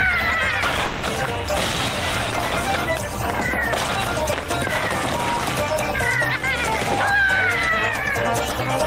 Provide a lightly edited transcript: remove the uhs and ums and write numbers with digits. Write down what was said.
(no speech)